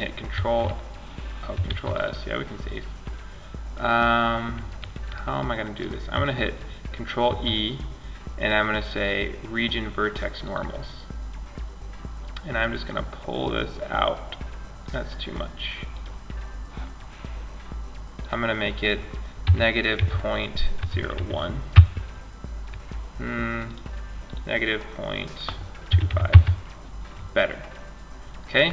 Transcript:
hit Control S. Yeah, we can save. How am I going to do this? I'm going to hit Control E, and I'm going to say region vertex normals. And I'm just going to pull this out. That's too much. I'm going to make it -0.01. -0.25. Better. Okay.